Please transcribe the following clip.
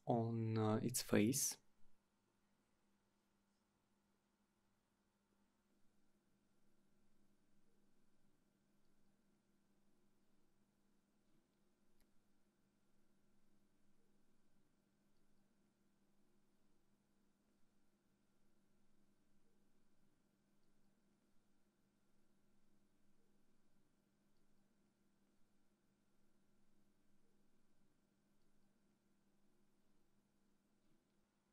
on its face.